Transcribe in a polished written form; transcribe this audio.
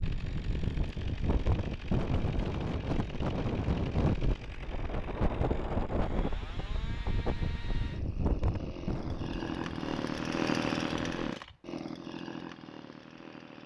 (no speech)